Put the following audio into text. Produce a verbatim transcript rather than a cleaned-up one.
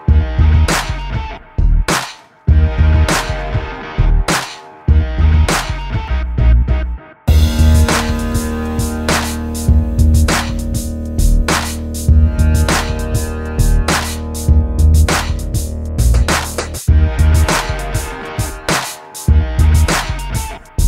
(no speech)